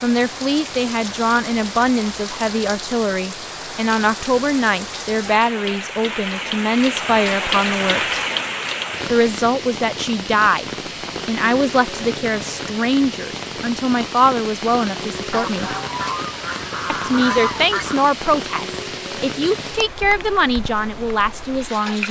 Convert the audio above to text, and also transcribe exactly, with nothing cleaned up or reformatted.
From their fleet they had drawn an abundance of heavy artillery, and on October ninth their batteries opened a tremendous fire upon the works. The result was that she died, and I was left to the care of strangers until my father was well enough to support me. Neither thanks nor protest. If you take care of the money, John, it will last you as long as